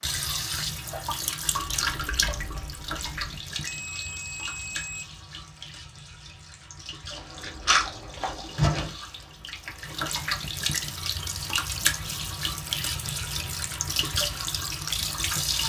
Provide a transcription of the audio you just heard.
(no speech)